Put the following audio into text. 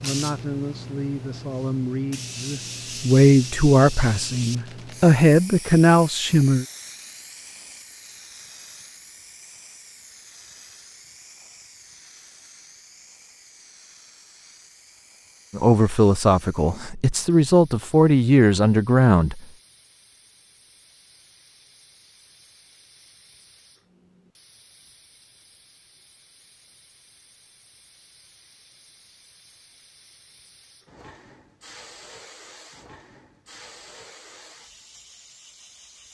Monotonously the solemn reeds wave to our passing. Ahead the canal shimmers. Over-philosophical. It's the result of 40 years underground.